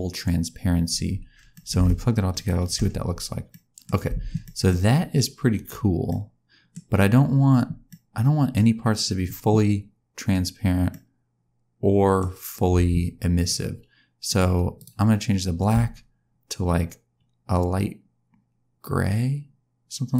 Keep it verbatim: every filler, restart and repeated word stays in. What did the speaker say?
full transparency. So when we plug that all together, let's see what that looks like. Okay, so that is pretty cool, but I don't want I don't want any parts to be fully transparent or fully emissive. So I'm gonna change the black to like a light gray, something